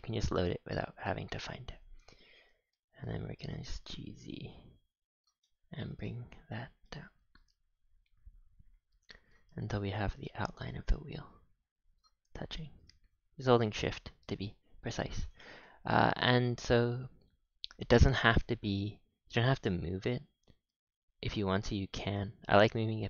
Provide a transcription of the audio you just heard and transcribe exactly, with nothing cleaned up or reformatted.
You can just load it without having to find it. And then we're gonna use G Z and bring that down until we have the outline of the wheel touching. Just holding shift to be precise. Uh, and so it doesn't have to be, you don't have to move it. If you want to, you can. I like moving it